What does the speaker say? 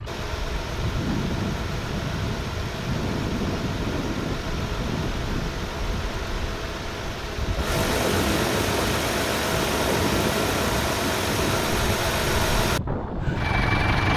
(no speech)